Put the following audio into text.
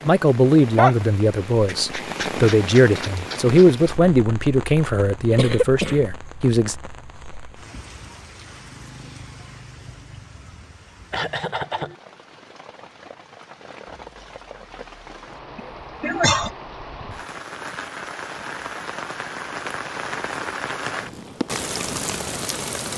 Michael believed longer than the other boys, though they jeered at him, so he was with Wendy when Peter came for her at the end of the first year. He was